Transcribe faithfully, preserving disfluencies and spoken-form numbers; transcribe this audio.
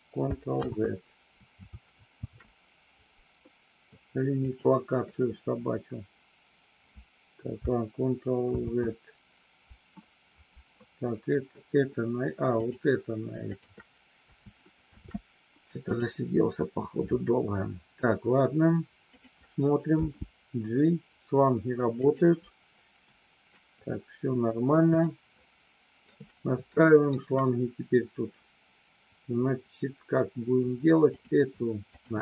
контрол зет. Применить локацию собачью. Так, контрол зет. Так, это, это на... А, вот это на это. Это засиделся, походу, долго. Так, ладно. Смотрим. G. Шланги работают. Так, все нормально. Настраиваем шланги теперь тут. Значит, как будем делать эту